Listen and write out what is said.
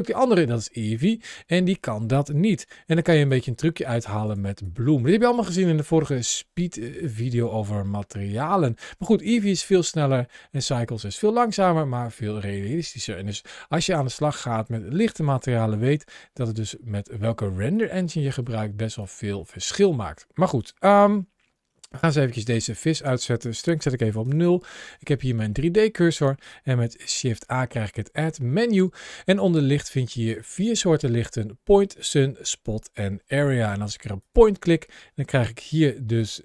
De andere, dat is Eevee. En die kan dat niet. En dan kan je een beetje een trucje uithalen met bloem. Dit heb je allemaal gezien in de vorige speed video over materialen. Maar goed, Eevee is veel sneller en Cycles is veel langzamer, maar veel realistischer. En dus als je aan de slag gaat met lichte materialen, weet dat het dus met welke render engine je gebruikt best wel veel verschil maakt. Maar goed, we gaan eens eventjes deze vis uitzetten. Strength zet ik even op 0. Ik heb hier mijn 3D cursor en met Shift A krijg ik het Add Menu. En onder licht vind je hier 4 soorten lichten: Point, Sun, Spot en Area. En als ik er op Point klik, dan krijg ik hier dus